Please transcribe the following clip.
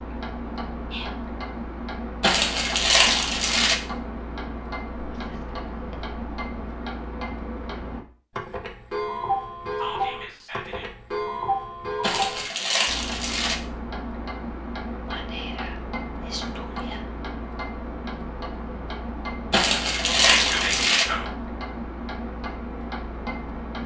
(no speech)